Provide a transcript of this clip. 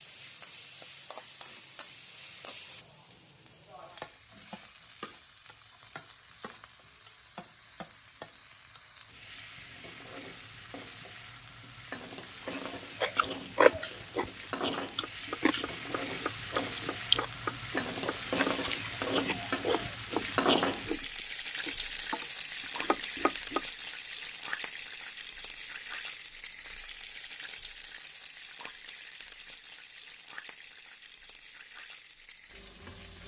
(no speech)